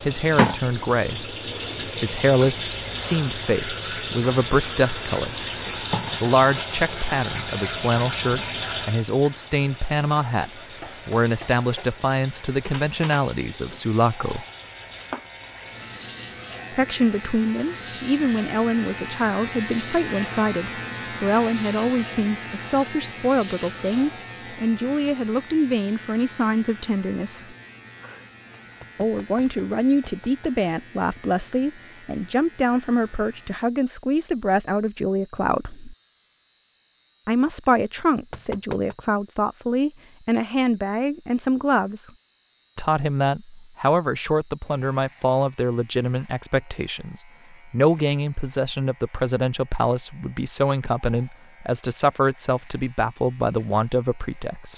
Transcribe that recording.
His hair had turned gray. His hairless, seamed face was of a brick dust color. The large check pattern of his flannel shirt and his old stained Panama hat were an established defiance to the conventionalities of Sulaco. Affection between them, even when Ellen was a child, had been quite one-sided, for Ellen had always been a selfish, spoiled little thing, and Julia had looked in vain for any signs of tenderness. "Oh, we're going to run you to beat the band," laughed Leslie, and jumped down from her perch to hug and squeeze the breath out of Julia Cloud. "I must buy a trunk," said Julia Cloud thoughtfully, "and a handbag, and some gloves." Taught him that, however short the plunder might fall of their legitimate expectations, no gang in possession of the presidential palace would be so incompetent as to suffer itself to be baffled by the want of a pretext.